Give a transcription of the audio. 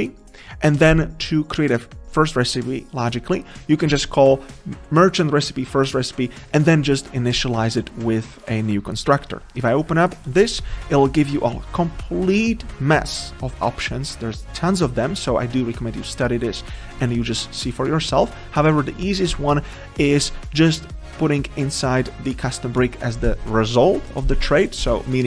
And then to create a first recipe logically, you can just call merchant recipe first recipe and then just initialize it with a new constructor. If I open up this, it'll give you a complete mess of options. There's tons of them, so I do recommend you study this and you just see for yourself. However, the easiest one is just putting inside the custom brick as the result of the trade, so meaning